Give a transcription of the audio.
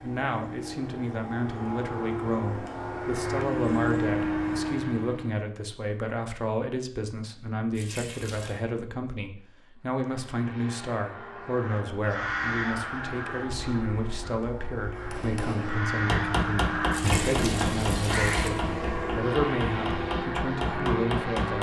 And now, it seemed to me that mountain literally groaned. With Stella Lamar dead, excuse me looking at it this way, but after all, it is business, and I'm the executive at the head of the company. Now we must find a new star, Lord knows where, and we must retake every scene in which Stella appeared. May come, Prince Henry continued. Beg you, Mademoiselle, whatever may happen, return to Henry Lady for